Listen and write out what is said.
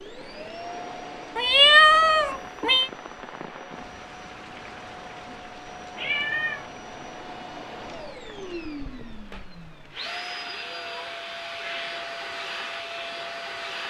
(no speech)